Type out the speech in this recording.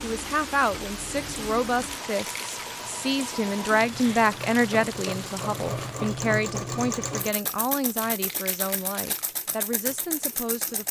He was half out when 6 robust fists seized him and dragged him back energetically into the hovel, being carried to the point of forgetting all anxiety for his own life. That resistance opposed to the